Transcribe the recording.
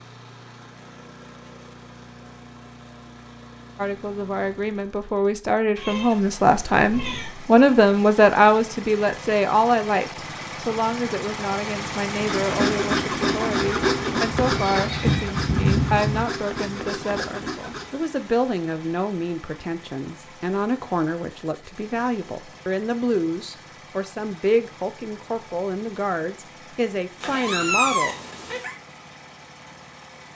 Articles of our agreement before we started from home this last time. One of them was that I was to be let say all I liked, so long as it was not against my neighbor or your worship's authority, and so far, it seems to me, I have not broken the said article. It was a building of no mean pretensions, and on a corner which looked to be valuable. Or in the Blues, or some big hulking corporal in the Guards, is a finer model